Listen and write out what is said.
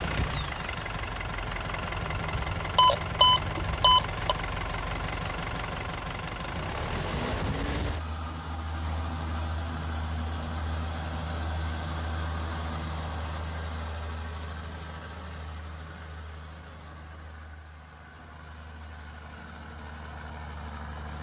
(no speech)